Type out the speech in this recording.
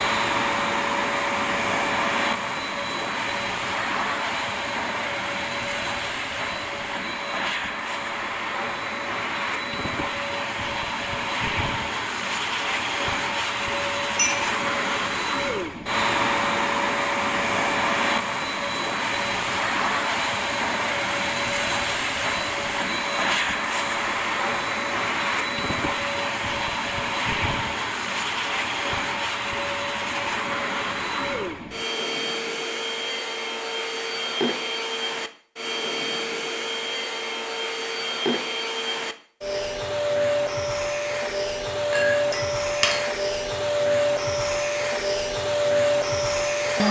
(no speech)